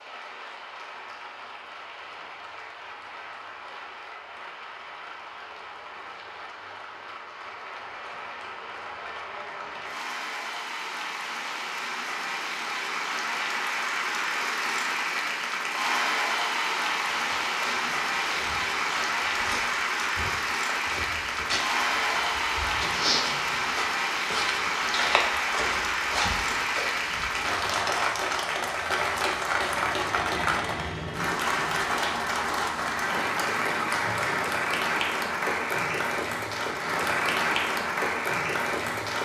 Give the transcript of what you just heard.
(no speech)